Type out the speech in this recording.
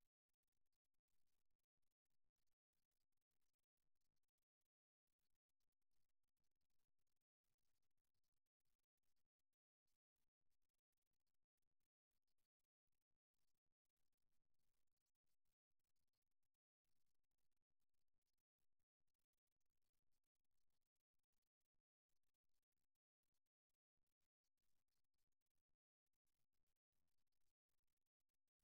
(no speech)